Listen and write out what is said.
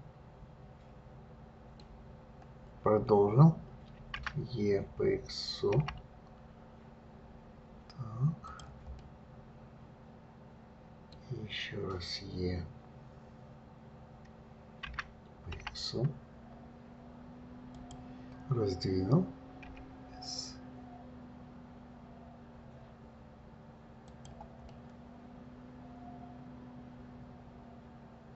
Продолжим. E по x. Так. Еще раз E по x. Раздвинул. S.